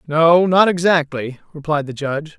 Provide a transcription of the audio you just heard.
"No, not exactly," replied the judge.